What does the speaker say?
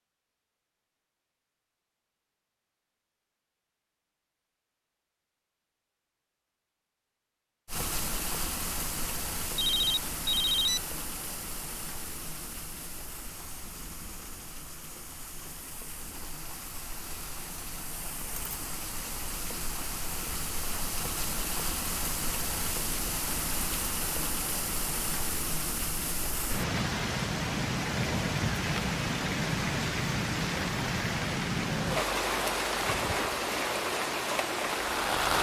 (no speech)